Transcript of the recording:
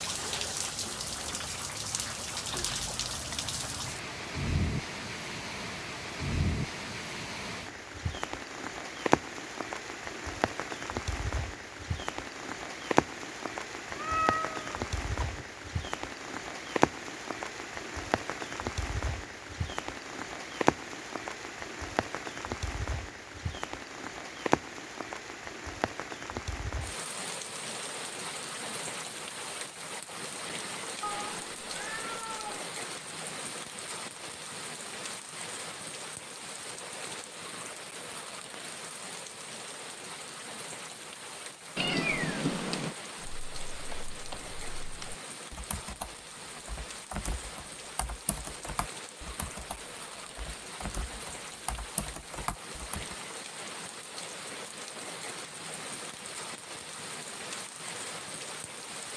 (no speech)